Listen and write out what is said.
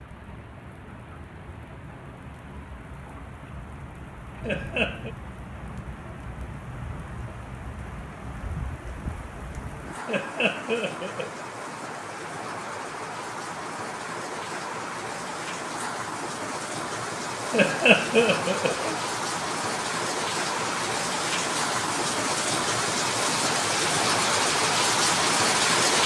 (no speech)